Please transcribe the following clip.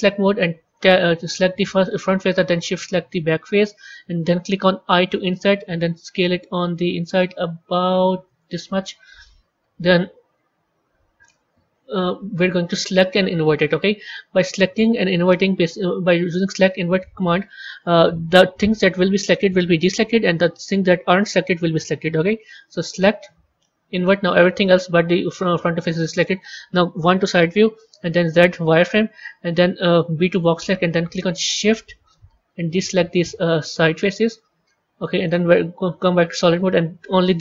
select mode and to select the front face, and then shift select the back face, and then click on eye to insert, and then scale it on the inside about this much. Then we're going to select and invert it. Okay, by selecting and inverting, by using select invert command, the things that will be selected will be deselected, and the things that aren't selected will be selected. Okay, so select, invert. Now everything else but the front face is selected. Now 1 to side view, and then Z wireframe, and then B to box select, and then click on shift and deselect these side faces. Okay, and then we'll come back to solid mode, and only